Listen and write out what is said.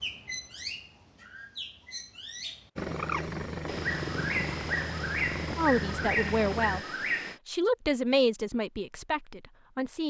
Qualities that would wear well. She looked as amazed as might be expected on seeing